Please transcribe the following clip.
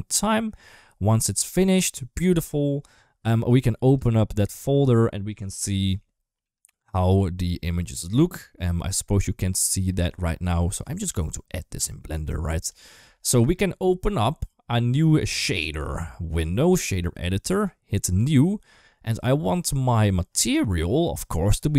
time. Once it's finished, beautiful, we can open up that folder and we can see how the images look. I suppose you can't see that right now, so I'm just going to add this in Blender, right? So we can open up a new shader window, shader editor, hit new, and I want my material, of course, to be